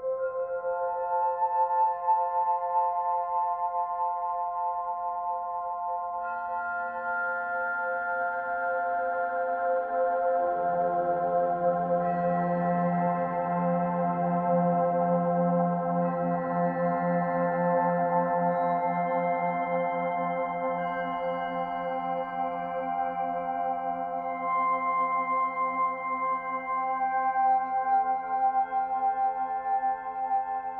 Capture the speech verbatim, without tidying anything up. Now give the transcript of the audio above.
(no speech)